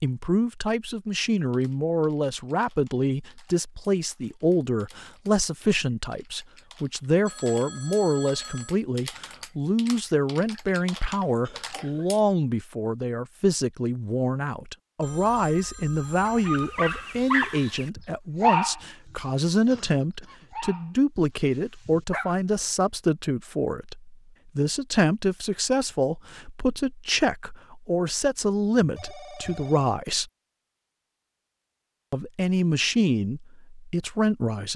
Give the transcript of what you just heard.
Improved types of machinery more or less rapidly displace the older, less efficient types, which therefore, more or less completely, lose their rent-bearing power long before they are physically worn out. A rise in the value of any agent at once causes an attempt to duplicate it or to find a substitute for it. This attempt, if successful, puts a check or sets a limit to the rise of any machine, its rent rises.